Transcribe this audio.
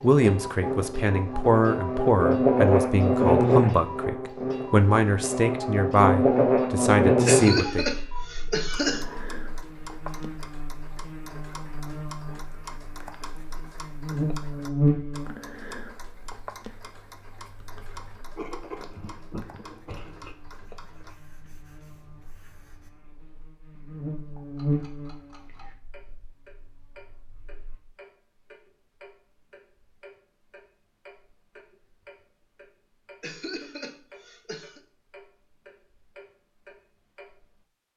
Williams Creek was panning poorer and poorer and was being called Humbug Creek, when miners staked nearby decided to see what they...